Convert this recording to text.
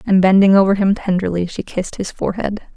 and bending over him tenderly, she kissed his forehead.